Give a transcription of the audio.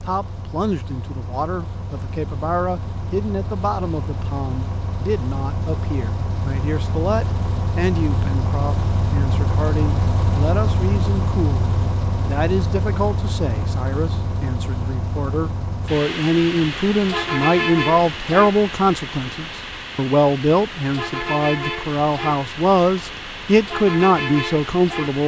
Top plunged into the water, but the capybara, hidden at the bottom of the pond, did not appear. "My dear Spilett, and you, Pencroft," answered Harding, "let us reason coolly." "That is difficult to say, Cyrus," answered the reporter, "for any imprudence might involve terrible consequences. Well built and supplied the corral house was, it could not be so comfortable